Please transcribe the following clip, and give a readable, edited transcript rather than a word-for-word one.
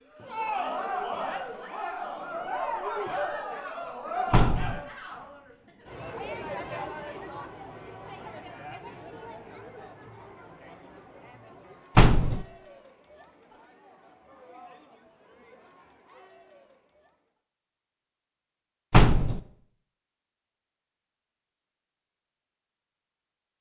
(no speech)